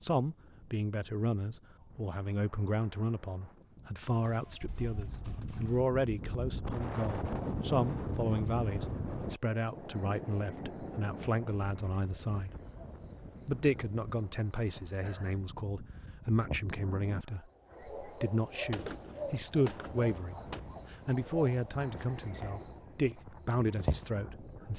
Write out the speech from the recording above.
Some, being better runners, or having open ground to run upon, had far outstripped the others, and were already close upon the goal. Some, following valleys, had spread out to right and left, and outflanked the lads on either side. But Dick had not gone 10 paces ere his name was called, and Matcham came running after. Did not shoot. He stood wavering, and before he had time to come to himself, Dick bounded at his throat and